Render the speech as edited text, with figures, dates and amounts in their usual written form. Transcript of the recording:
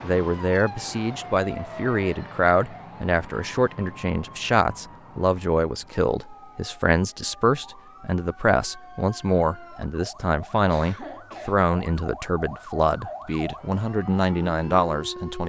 They were there besieged by the infuriated crowd, and after a short interchange of shots, Lovejoy was killed. His friends dispersed, and the press, once more, and this time finally, thrown into the turbid flood. Speed $199.20.